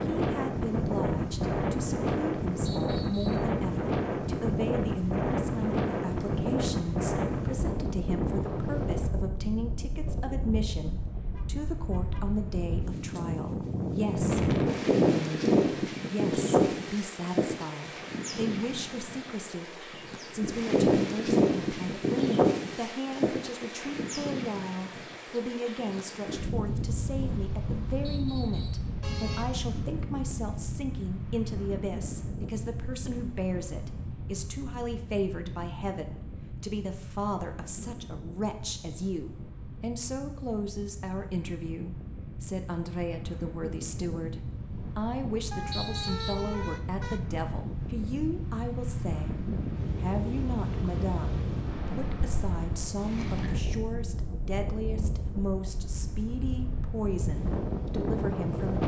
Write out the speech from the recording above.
He had been obliged to seclude himself more than ever, to evade the enormous number of applications presented to him for the purpose of obtaining tickets of admission to the court on the day of trial. "Yes," he murmured, "yes, be satisfied. They wish for secrecy. Since we are to converse in a private room, the hand which has retreated for a while will be again stretched forth to save me at the very moment when I shall think myself sinking into the abyss, because the person who bears it is too highly favoured by heaven to be the father of such a wretch as you." "And so closes our interview," said Andrea to the worthy steward. "I wish the troublesome fellow were at the devil. To you I will say, have you not, madame, put aside some of the surest, deadliest, most speedy poison to deliver him from